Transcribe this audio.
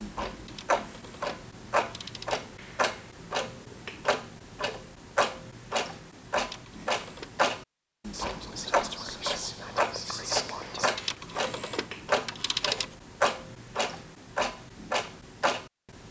(no speech)